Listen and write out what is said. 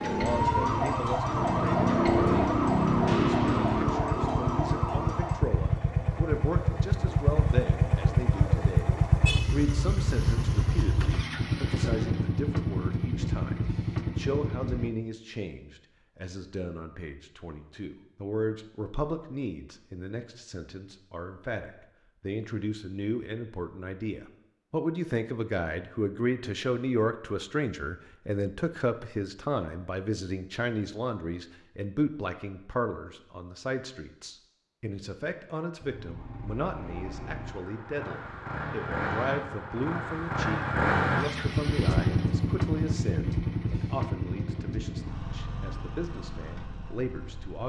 would have worked just as well then as they do today. Read some sentence repeatedly, emphasizing a different word each time, and show how the meaning is changed, as is done on page 22. The words "Republic needs" in the next sentence are emphatic. They introduce a new and important idea. What would you think of a guide who agreed to show New York to a stranger and then took up his time by visiting Chinese laundries and bootblacking parlors on the side streets? In its effect on its victim, monotony is actually deadly. It will drive the bloom from the cheek and luster from the eye as quickly as sin, and often leads to viciousness as the businessman labors to